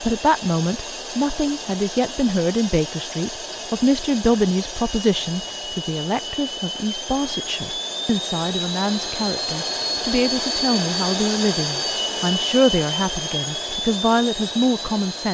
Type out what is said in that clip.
But at that moment nothing had as yet been heard in Baker Street of Mr. Daubeny's proposition to the electors of East Barsetshire, inside of a man's character, to be able to tell me how they are living. I'm sure they are happy together, because Violet has more common sense